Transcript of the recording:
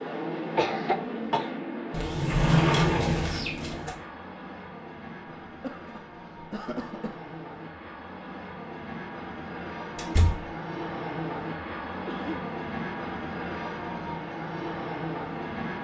(no speech)